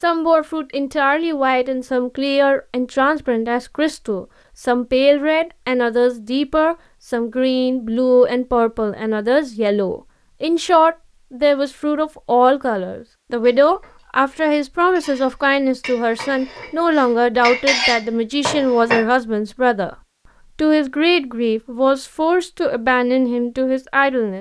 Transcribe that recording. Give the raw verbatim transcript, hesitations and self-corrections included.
Some bore fruit entirely white and some clear and transparent as crystal, some pale red and others deeper, some green, blue and purple and others yellow. In short, there was fruit of all colors. The widow, after his promises of kindness to her son, no longer doubted that the magician was her husband's brother. To his great grief, was forced to abandon him to his idleness.